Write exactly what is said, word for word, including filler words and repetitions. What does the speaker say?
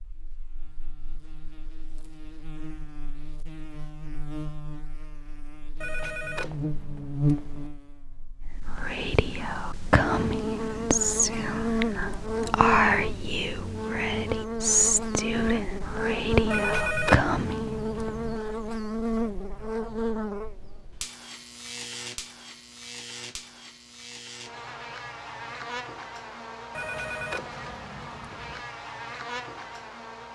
Radio coming soon. Are you ready, student? Radio coming.